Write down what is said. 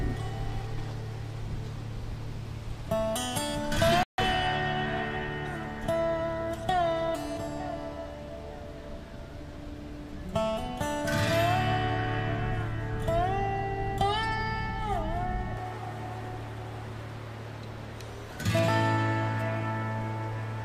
(no speech)